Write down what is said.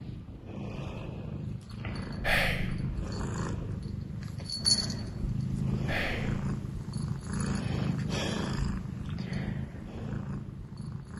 (no speech)